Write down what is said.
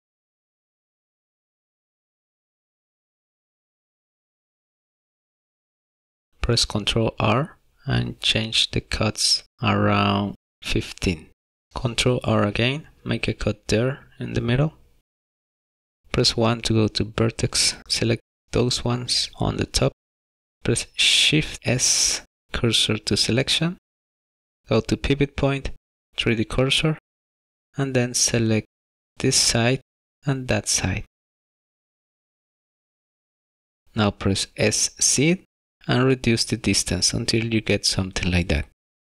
Press Ctrl R and change the cuts around 15. Ctrl R again, make a cut there in the middle. Press 1 to go to vertex, select those ones on the top. Press Shift S, cursor to selection. Go to pivot point, 3D cursor, and then select this side and that side. Now press SC and reduce the distance until you get something like that.